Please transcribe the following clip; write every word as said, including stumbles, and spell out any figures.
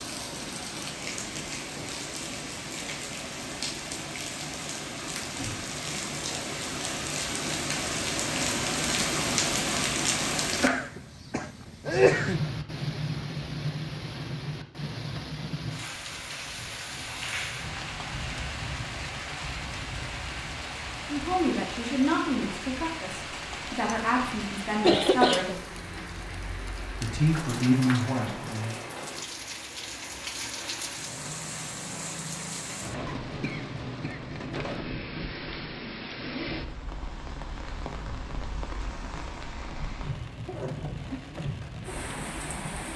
You told me that she should not be used for breakfast, that her absence has been discovered. The teeth were even white.